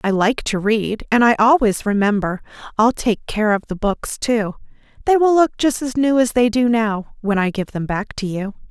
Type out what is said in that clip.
I like to read, and I always remember I'll take care of the books, too. They will look just as new as they do now when I give them back to you.